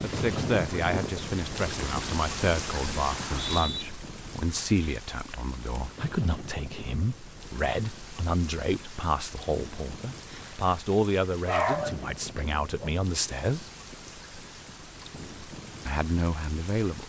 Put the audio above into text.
At 6:30 I had just finished dressing after my third cold bath since lunch, when Celia tapped on the door. I could not take him, red and undraped, past the hall porter, past all the other residents who might spring out at me on the stairs. I had no hand available.